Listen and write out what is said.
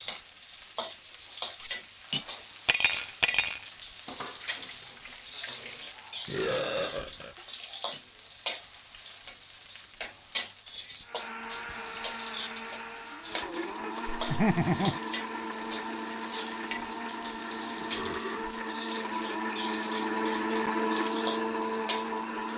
(no speech)